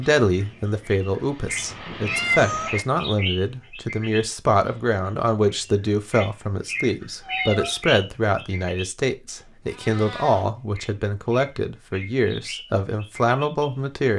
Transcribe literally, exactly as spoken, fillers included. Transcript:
deadly than the fatal upas. Its effect was not limited to the mere spot of ground on which the dew fell from its leaves, but it spread throughout the United States. It kindled all which had been collected for years of inflammable material